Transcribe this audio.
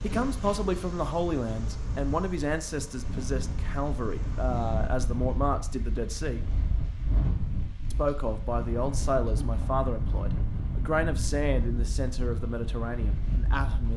He comes possibly from the Holy Land, and one of his ancestors possessed Calvary, as the Mortmarts did the Dead Sea. Spoke of by the old sailors my father employed, a grain of sand in the centre of the Mediterranean, an atom